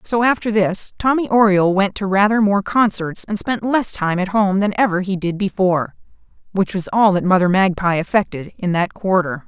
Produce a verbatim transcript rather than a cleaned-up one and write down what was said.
So after this, Tommy Oriole went to rather more concerts and spent less time at home than ever he did before, which was all that Mother Magpie effected in that quarter.